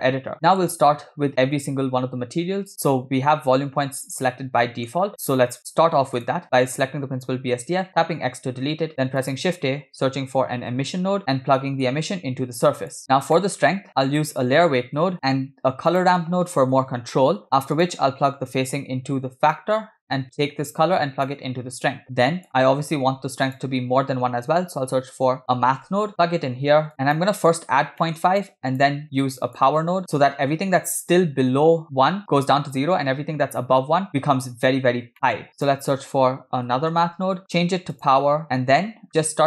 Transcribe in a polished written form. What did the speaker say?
editor. Now we'll start with every single one of the materials. So we have volume points selected by default. So let's start off with that by selecting the principal BSDF, tapping X to delete it, then pressing Shift A, searching for an emission node and plugging the emission into the surface. Now for the strength, I'll use a layer weight node and a color ramp node for more control, after which I'll plug the facing into the factor and take this color and plug it into the strength. Then I obviously want the strength to be more than 1 as well. So I'll search for a math node, plug it in here, and I'm going to first add 0.5 and then use a power node so that everything that's still below 1 goes down to 0 and everything that's above 1 becomes very, very high. So let's search for another math node, change it to power, and then just start